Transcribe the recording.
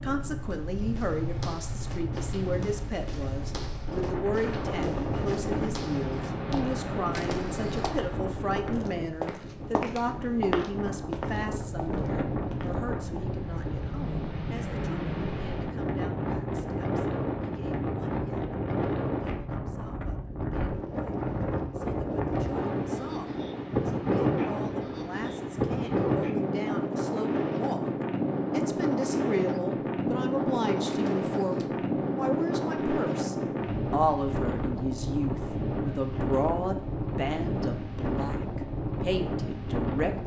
Consequently, he hurried across the street to see where his pet was, with the worried Tabby close at his heels, who was crying in such a pitiful, frightened manner that the doctor knew he must be fast somewhere, or hurt so he could not get home. As the gentleman began to come down the back steps, he gave one yelp, doubled himself up, and began to look, so that what the children saw was a big ball of molasses candy rolling down the sloping walk. "It's been disagreeable, but I'm obliged to you for—why, where's my purse?" Oliver in his youth, with a broad band of black painted directly